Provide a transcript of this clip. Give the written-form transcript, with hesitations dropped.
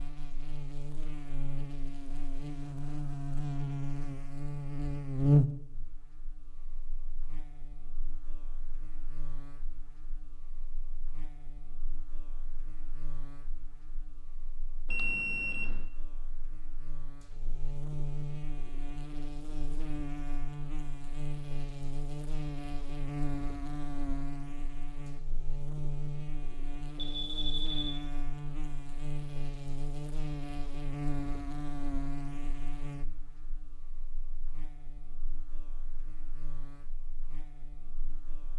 (no speech)